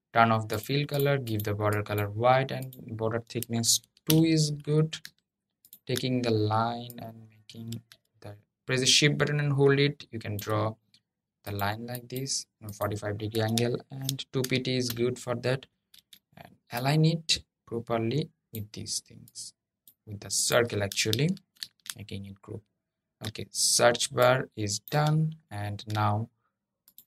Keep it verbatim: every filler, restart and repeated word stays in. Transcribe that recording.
turn off the fill color, give the border color white, and border thickness two is good. Taking the line and making the, press the shift button and hold it, you can draw the line like this, forty-five degree angle, and two P T is good for that. And align it properly with these things, with the circle actually, making it group. Okay, search bar is done, and now